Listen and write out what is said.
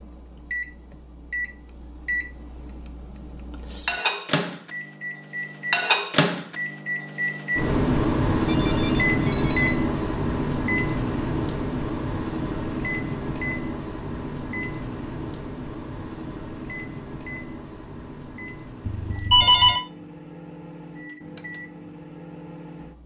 (no speech)